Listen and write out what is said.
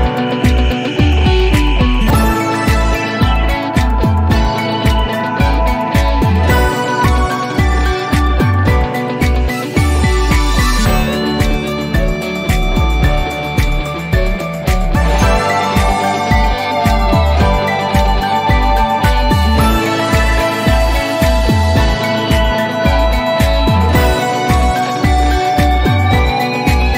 (no speech)